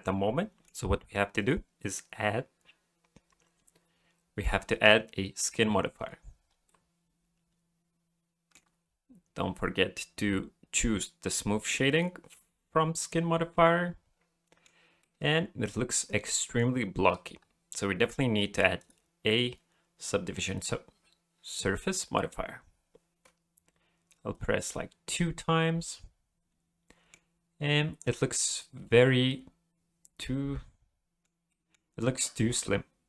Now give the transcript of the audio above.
the moment. So what we have to do is we have to add a skin modifier. Don't forget to choose the smooth shading from skin modifier, and it looks extremely blocky. So we definitely need to add a subdivision surface modifier. I'll press like 2 times, and it looks too slim.